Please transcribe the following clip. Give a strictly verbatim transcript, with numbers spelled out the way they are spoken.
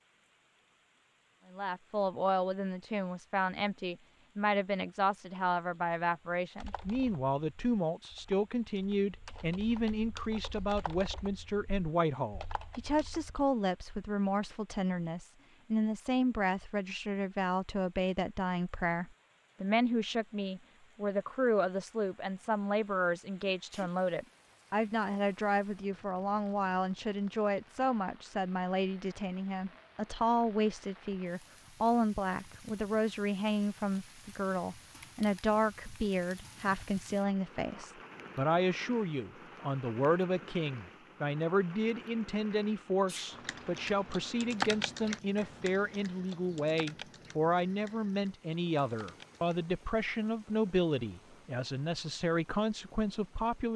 A lamp full of oil within the tomb was found empty. It might have been exhausted, however, by evaporation. Meanwhile, the tumults still continued and even increased about Westminster and Whitehall. He touched his cold lips with remorseful tenderness, and in the same breath registered a vow to obey that dying prayer. The men who shook me were the crew of the sloop and some laborers engaged to unload it. "I've not had a drive with you for a long while, and should enjoy it so much," said my lady, detaining him. A tall, wasted figure, all in black, with a rosary hanging from the girdle, and a dark beard half concealing the face. "But I assure you, on the word of a king, I never did intend any force, but shall proceed against them in a fair and legal way, for I never meant any other. By the depression of nobility, as a necessary consequence of popular